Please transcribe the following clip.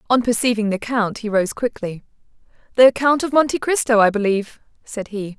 On perceiving the Count, he rose quickly. "The Count of Monte Cristo, I believe," said he.